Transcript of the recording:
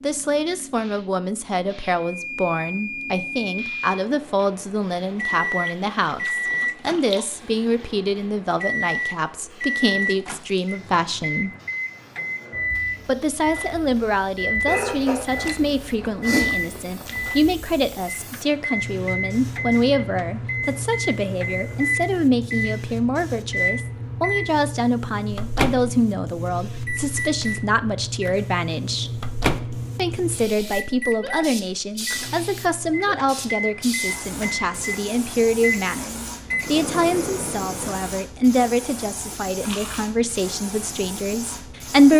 This latest form of women's head apparel was born, I think, out of the folds of the linen cap worn in the house, and this, being repeated in the velvet nightcaps, became the extreme of fashion. But besides the illiberality of thus treating such as may frequently be innocent, you may credit us, dear countrywomen, when we aver that such a behavior, instead of making you appear more virtuous, only draws down upon you, by those who know the world, suspicions not much to your advantage. Been considered by people of other nations as a custom not altogether consistent with chastity and purity of manners. The Italians themselves, however, endeavor to justify it in their conversations with strangers, and